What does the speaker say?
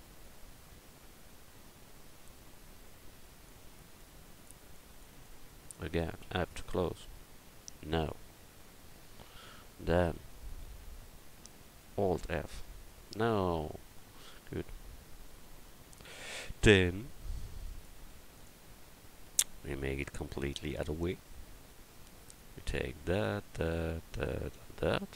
Again, app to close. No. Then Alt F. No. Good. Then we make it completely other way. We take that, and that.